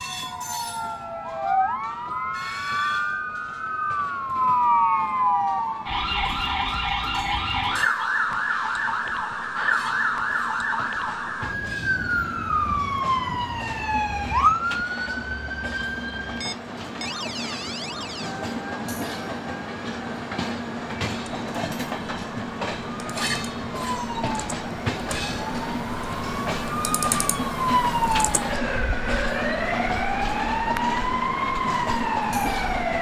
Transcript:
(no speech)